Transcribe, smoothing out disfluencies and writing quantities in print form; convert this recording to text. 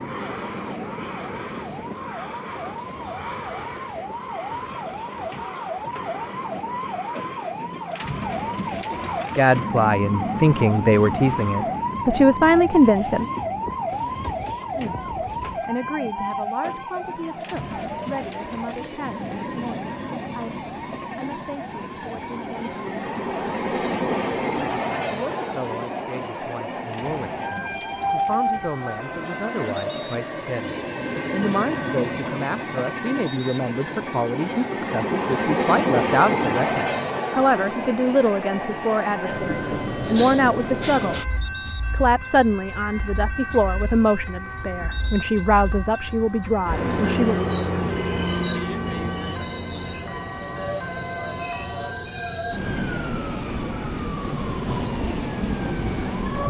gadfly and thinking they were teasing it. But she was finally convinced him, and agreed to have a large quantity of soap ready at her mother's cabin the next morning. I must thank you for what you have done for me, Mr. Gray. There was a fellow I stayed with once in Warwick Town, who farmed his own land but was otherwise quite steady. In the minds of those who come after us, we may be remembered for qualities and successes which we quite left out of the reckoning. However, he could do little against his poor adversary, and worn out with the struggle, collapsed suddenly onto the dusty floor with a motion of despair. When she rouses up, she will be dry, and she will...